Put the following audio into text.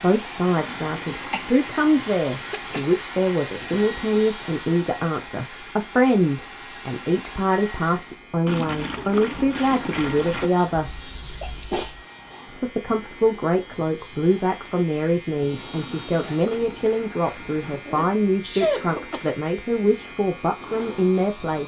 Both sides shouted, "Who comes there?" to which there was a simultaneous and eager answer, "A friend," and each party passed its own way, only too glad to be rid of the other. But the comfortable great cloak blew back from Mary's knees, and she felt many a chilling drop through her fine new silk trunks that made her wish for buckram in their place.